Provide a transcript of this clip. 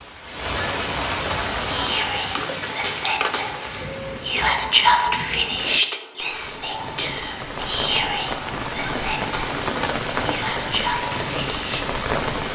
Hearing the sentence you have just finished listening to. Hearing the sentence you have just finished.